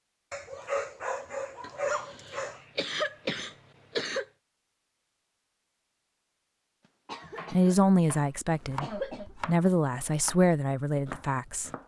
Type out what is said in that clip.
It is only as I expected. Nevertheless, I swear that I have related the facts.